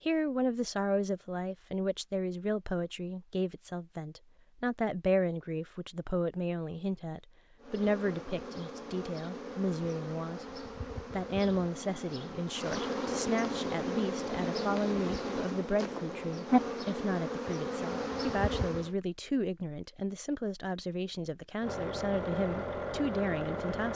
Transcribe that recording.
Here, one of the sorrows of life, in which there is real poetry, gave itself vent, not that barren grief which the poet may only hint at, but never depict in its detail, misery and want. That animal necessity, in short, to snatch at least at a fallen leaf of the breadfruit tree, if not at the fruit itself. The bachelor was really too ignorant, and the simplest observations of the counselor sounded to him too daring and fantastic.